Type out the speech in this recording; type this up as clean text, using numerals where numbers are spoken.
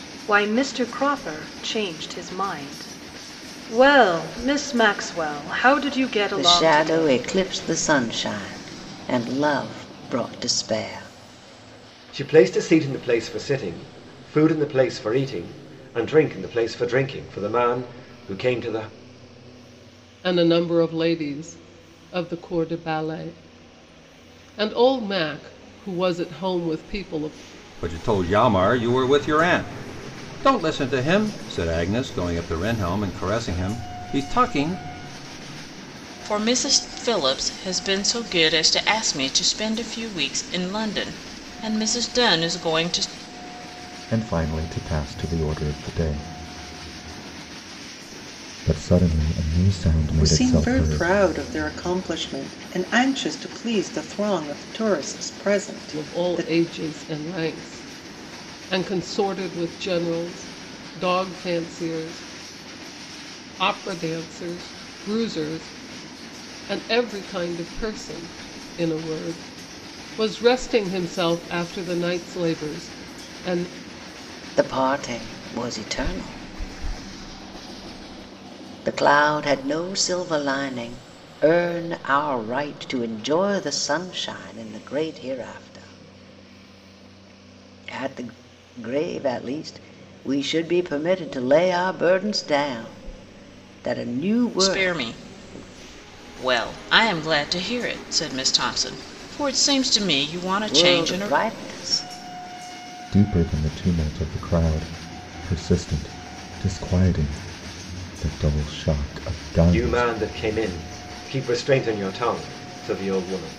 Why Mr. Cropper Changed His Mind. Well, Miss Maxwell, how did you get along? The shadow eclipsed the sunshine, and love brought despair. She placed a seat in the place for sitting, food in the place for eating, and drink in the place for drinking, for the man who came to the... And a number of ladies of the corps de ballet. And old Mac, who was at home with people of... But you told Hjalmar you were with your aunt. Don't listen to him, said Agnes, going up to Rehnhjelm and caressing him. He's talking. For Mrs. Phillips has been so good as to ask me to spend a few weeks in London, and Mrs. Dunn is going to... And finally to pass to the order of the day. But suddenly a new sound made itself heard. Who seemed very proud of their accomplishment and anxious to please the throng of tourists present. Of all ages and ranks, and consorted with generals, dog fanciers, opera dancers, bruisers, and every kind of person, in a word, was resting himself after the night's labors, and the party was eternal. The cloud had no silver lining. Earn our right to enjoy the sunshine in the great hereafter. At the grave, at least, we should be permitted to lay our burdens down, that a new world... Spare me. Well, I am glad to hear it, said Miss Thompson, for it seems to me you want a change in a... brightness. Deeper than the tumult of the crowd, persistent, disquieting, the dull shock of guns. You man that came in, keep restraint on your tongue, said the old woman.